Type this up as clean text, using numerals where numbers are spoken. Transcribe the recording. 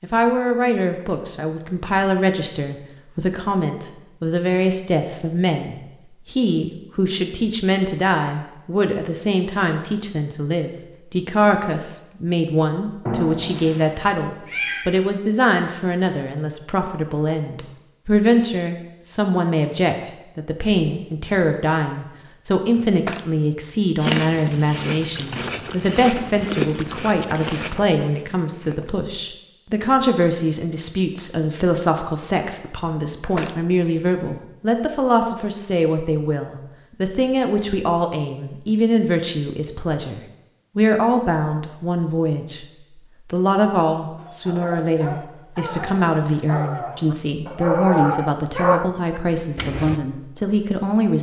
If I were a writer of books, I would compile a register with a comment of the various deaths of men. He who should teach men to die would at the same time teach them to live. Dicarchus made one, to which he gave that title, but it was designed for another and less profitable end. Peradventure, someone may object that the pain and terror of dying so infinitely exceed all manner of imagination that the best fencer will be quite out of his play when it comes to the push. The controversies and disputes of the philosophical sects upon this point are merely verbal. Let the philosophers say what they will. The thing at which we all aim, even in virtue, is pleasure. We are all bound one voyage. The lot of all, sooner or later, is to come out of the urn. There were warnings about the terrible high prices of London, till he could only